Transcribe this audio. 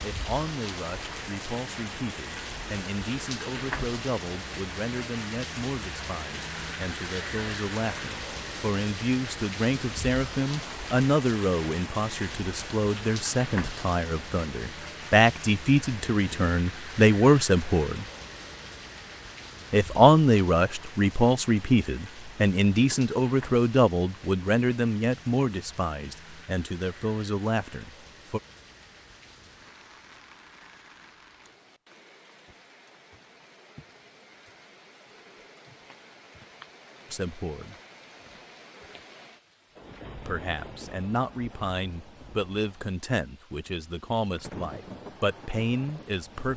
If only rush, repulse repeated, and indecent overthrow doubled, would render them yet more despised, and to their foes a laughing. For in view stood rank of seraphim, another row in posture to displode their second fire of thunder. Back defeated to return, they worse abhorred. If on they rushed, repulse repeated, and indecent overthrow doubled, would render them yet more despised, and to their foes a laughter. Abhorred. Perhaps, and not repine, but live content, which is the calmest life. But pain is perfect.